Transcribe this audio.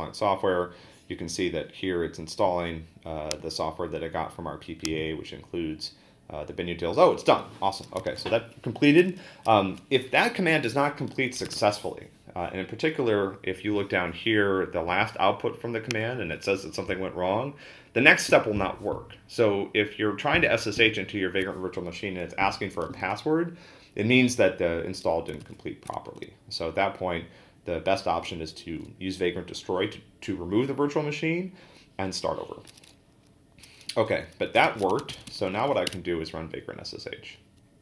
software. You can see that here it's installing the software that I got from our PPA, which includes the bin utils. Oh, it's done. Awesome. Okay, so that completed. If that command does not complete successfully, and in particular, if you look down here, the last output from the command, and it says that something went wrong, the next step will not work. So if you're trying to SSH into your Vagrant virtual machine and it's asking for a password, it means that the install didn't complete properly. So at that point, the best option is to use Vagrant Destroy to remove the virtual machine and start over. Okay, but that worked. So now what I can do is run Vagrant SSH.